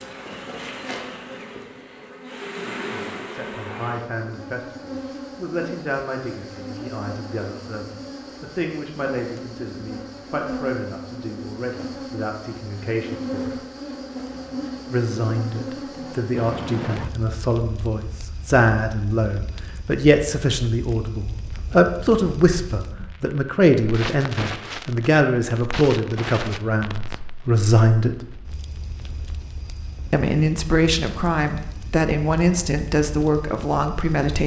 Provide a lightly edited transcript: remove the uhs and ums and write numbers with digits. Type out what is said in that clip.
Hi, Panda. With letting down my dignity in the eyes of the other servants, a thing which my lady considers me quite prone enough to do already without seeking occasion for it. Resigned it, said the Archdeacon in a solemn voice, sad and low, but yet sufficiently audible, a sort of whisper that Macready would have envied, and the galleries have applauded with a couple of rounds. Resigned it. An inspiration of crime that in one instant does the work of long premeditation.